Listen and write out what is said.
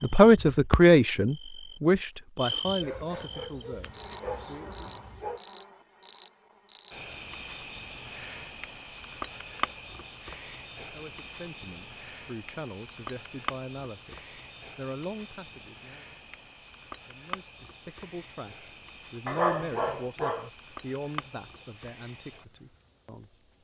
The poet of the creation wished by highly artificial verse. Poetic sentiment through channels suggested by analysis. There are long passages now, the most despicable track with no merit whatever beyond that of their antiquity.